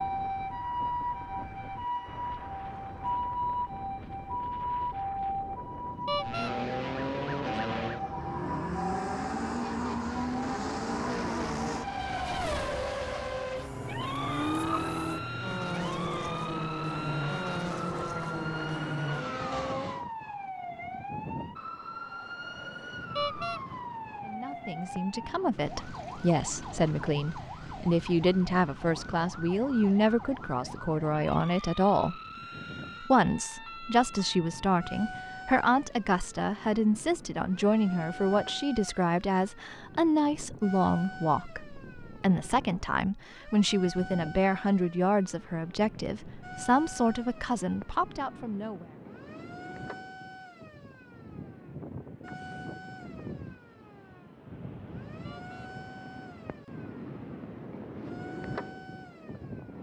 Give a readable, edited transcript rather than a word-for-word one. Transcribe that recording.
Seemed to come of it. Yes, said McLean, and if you didn't have a first-class wheel, you never could cross the corduroy on it at all. Once, just as she was starting, her Aunt Augusta had insisted on joining her for what she described as a nice long walk. And the second time, when she was within a bare 100 yards of her objective, some sort of a cousin popped out from nowhere.